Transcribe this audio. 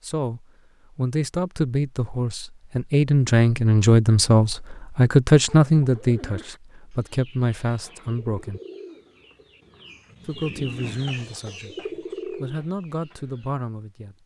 So, when they stopped to bait the horse, and ate and drank and enjoyed themselves, I could touch nothing that they touched, but kept my fast unbroken. Difficulty of resuming the subject, but had not got to the bottom of it yet.